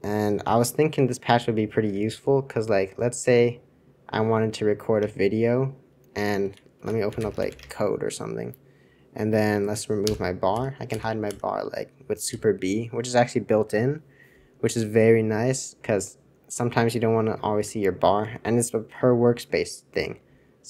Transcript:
And I was thinking this patch would be pretty useful because, like, let's say I wanted to record a video, and let me open up like code or something, and then let's remove my bar. I can hide my bar like with Super B, which is actually built in, which is very nice because sometimes you don't want to always see your bar, and it's a per workspace thing.